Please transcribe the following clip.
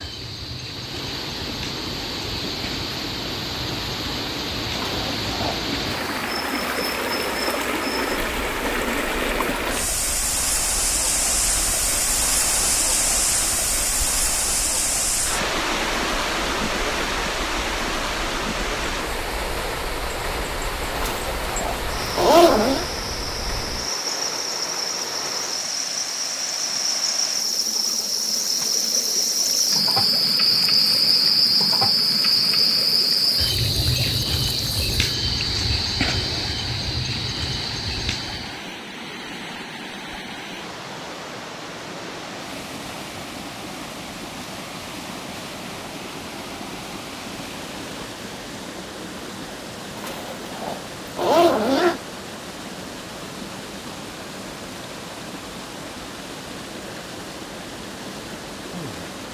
(no speech)